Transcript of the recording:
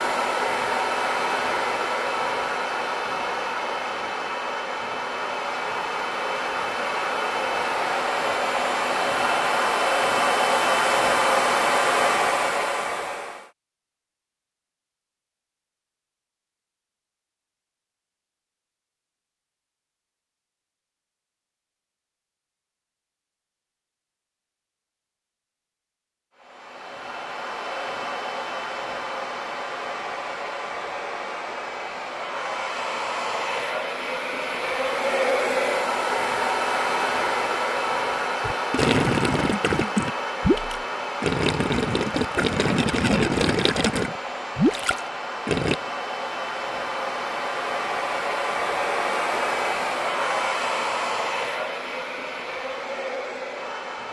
(no speech)